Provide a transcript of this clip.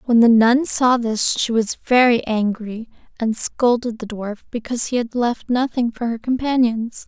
When the nun saw this, she was very angry and scolded the dwarf because he had left nothing for her companions.